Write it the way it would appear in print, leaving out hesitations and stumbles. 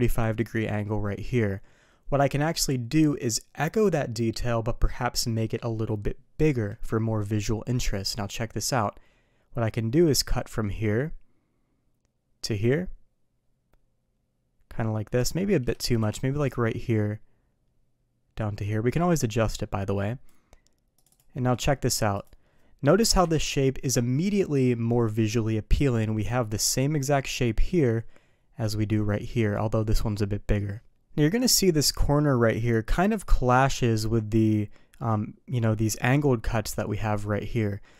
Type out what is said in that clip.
45-degree angle right here. What I can actually do is echo that detail, but perhaps make it a little bit bigger for more visual interest. Now check this out. What I can do is cut from here to here, kind of like this, maybe a bit too much, maybe like right here down to here. We can always adjust it, by the way. And now check this out. Notice how this shape is immediately more visually appealing. We have the same exact shape here as we do right here, although this one's a bit bigger. Now you're going to see this corner right here kind of clashes with the, these angled cuts that we have right here.